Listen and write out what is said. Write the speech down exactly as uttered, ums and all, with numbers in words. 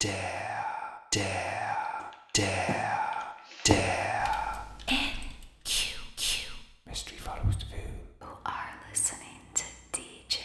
der, der, der, der. N Q Q. Mystery follows the view. You are listening to D J